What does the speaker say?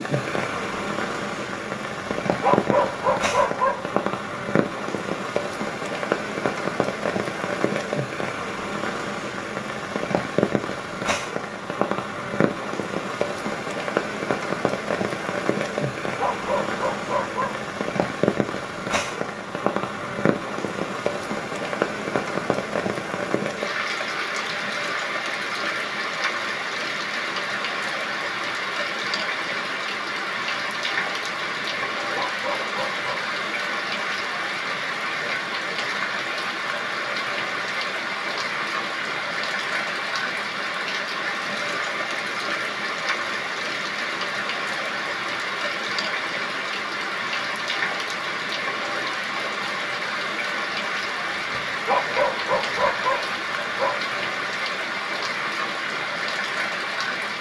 (no speech)